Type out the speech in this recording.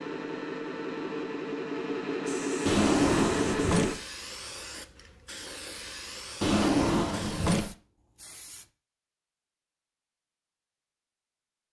(no speech)